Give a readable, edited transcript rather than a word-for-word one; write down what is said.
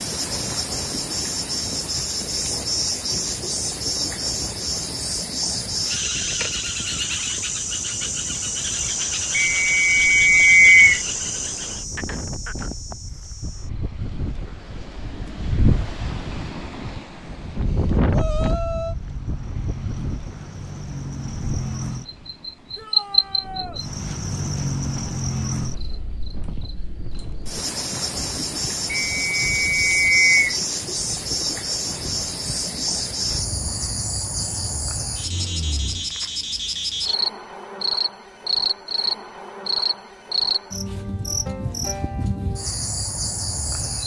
(no speech)